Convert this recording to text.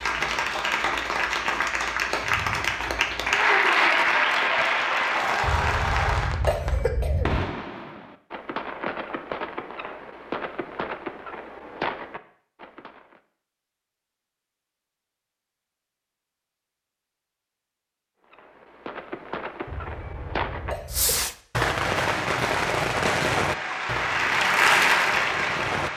(no speech)